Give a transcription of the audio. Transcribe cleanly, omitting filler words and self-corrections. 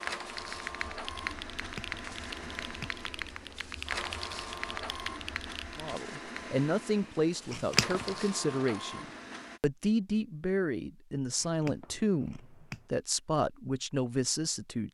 And nothing placed without careful consideration. But deep buried in the silent tomb, that spot which no vicissitude